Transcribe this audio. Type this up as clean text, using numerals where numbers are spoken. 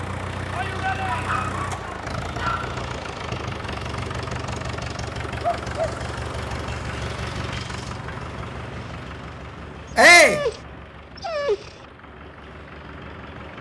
Hey!